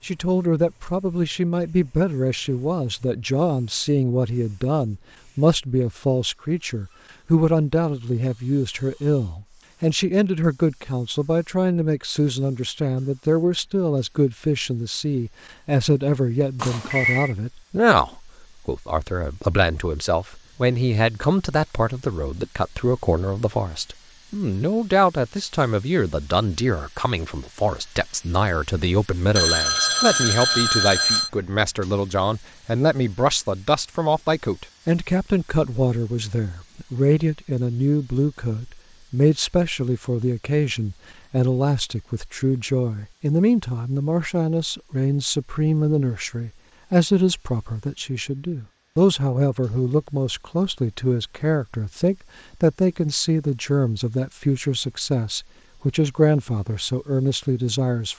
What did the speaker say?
She told her that probably she might be better as she was; that John, seeing what he had done, must be a false creature, who would undoubtedly have used her ill. And she ended her good counsel by trying to make Susan understand that there were still as good fish in the sea as had ever yet been caught out of it. "Now," quoth Arthur à Bland to himself, when he had come to that part of the road that cut through a corner of the forest, "no doubt at this time of year the dun deer are coming from the forest depths nigher to the open meadow lands. Let me help thee to thy feet, good Master Little John, and let me brush the dust from off thy coat." And Captain Cutwater was there, radiant in a new blue coat, made specially for the occasion, and elastic with true joy. In the meantime the Marchioness reigned supreme in the nursery, as it is proper that she should do. Those, however, who look most closely to his character think that they can see the germs of that future success which his grandfather so earnestly desires